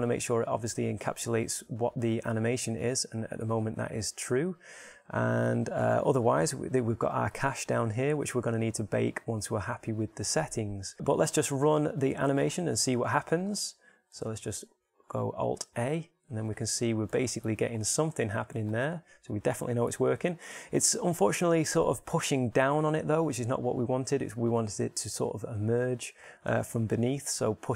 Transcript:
to make sure it obviously encapsulates what the animation is, and at the moment that is true. And otherwise we've got our cache down here, which we're going to need to bake once we're happy with the settings. But let's just run the animation and see what happens. So let's just go Alt-A, and then we can see we're basically getting something happening there. So we definitely know it's working. It's unfortunately sort of pushing down on it though, which is not what we wanted. We wanted it to sort of emerge from beneath, so push